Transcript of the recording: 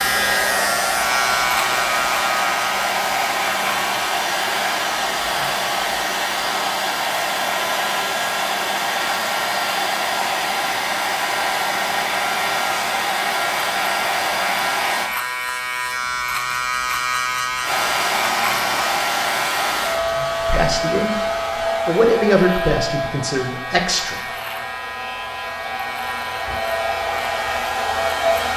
Capacity, or what any other capacity be considered extra?